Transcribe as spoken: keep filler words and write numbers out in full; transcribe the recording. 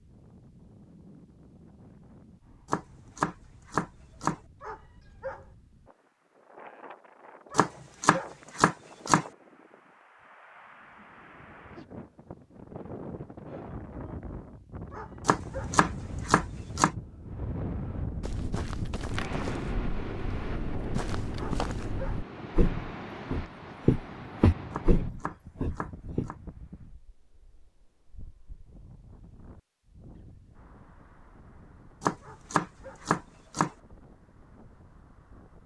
(no speech)